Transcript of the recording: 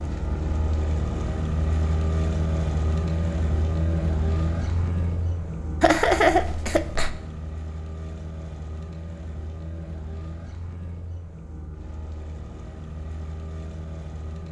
(no speech)